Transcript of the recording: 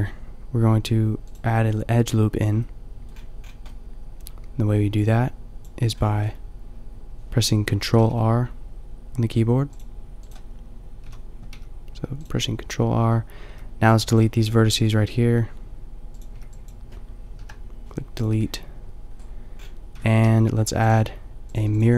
we're going to add an edge loop in. The way we do that is by pressing Control R on the keyboard. So pressing Control R. Now let's delete these vertices right here. Click delete. And let's add a mirror